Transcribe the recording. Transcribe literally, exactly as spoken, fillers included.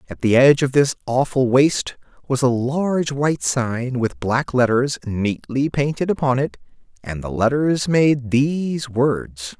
At the edge of this awful waste was a large white sign with black letters neatly painted upon it, and the letters made these words: